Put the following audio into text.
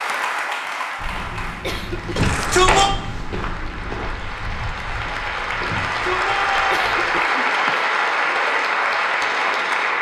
(no speech)